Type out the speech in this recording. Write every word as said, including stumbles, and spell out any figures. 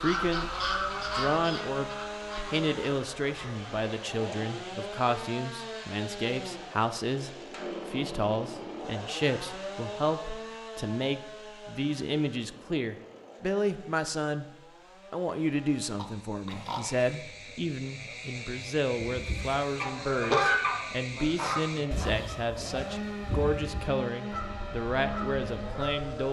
frequent drawn or painted illustrations by the children of costumes, landscapes, houses, feast halls, and ships will help to make these images clear. "Billy, my son, I want you to do something for me," he said. Even in Brazil, where the flowers and birds and beasts and insects have such gorgeous coloring, the rat wears a plain, dull